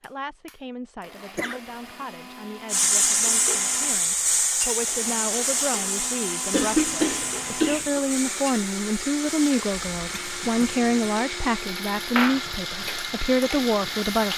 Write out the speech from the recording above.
At last they came in sight of a tumble-down cottage on the edge of what had once been a clearing, but which was now overgrown with weeds and brushwood. It was still early in the forenoon when two little Negro girls, one carrying a large package wrapped in newspaper, appeared at the wharf where the butterfly